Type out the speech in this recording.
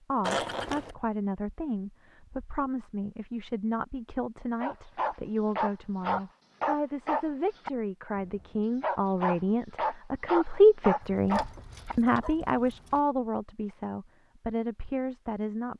"Ah, that's quite another thing. But promise me, if you should not be killed tonight, that you will go tomorrow." "Why, this is a victory!" cried the king, all radiant. "A complete victory! I'm happy. I wish all the world to be so. But it appears that is not